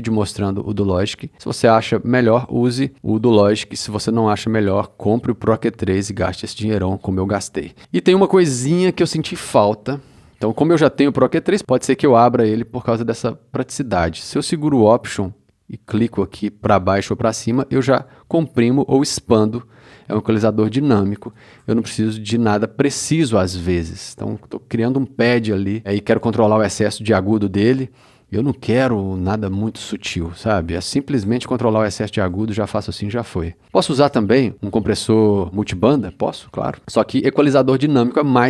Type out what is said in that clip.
mostrando o do Logic. Se você acha melhor, use o do Logic. Se você não acha melhor, compre o Pro AQ3 e gaste esse dinheirão como eu gastei. E tem uma coisinha que eu senti falta. Então, como eu já tenho o Pro AQ3, pode ser que eu abra ele por causa dessa praticidade. Se eu seguro o Option e clico aqui para baixo ou para cima, eu já comprimo ou expando. É um equalizador dinâmico. Eu não preciso de nada preciso às vezes. Então, estou criando um pad ali e quero controlar o excesso de agudo dele. Eu não quero nada muito sutil, sabe? É simplesmente controlar o excesso de agudo, já faço assim, já foi. Posso usar também um compressor multibanda? Posso, claro. Só que equalizador dinâmico é mais